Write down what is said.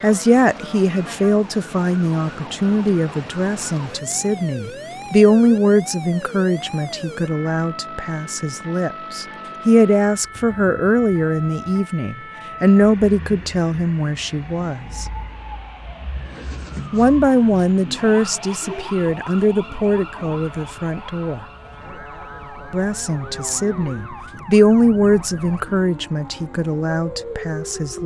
As yet, he had failed to find the opportunity of addressing to Sydney the only words of encouragement he could allow to pass his lips. He had asked for her earlier in the evening, and nobody could tell him where she was. One by one, the tourists disappeared under the portico of the front door. Addressing to Sydney the only words of encouragement he could allow to pass his lips.